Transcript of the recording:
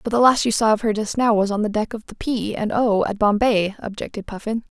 But the last you saw of her just now was on the deck of the P&O at Bombay, objected Puffin.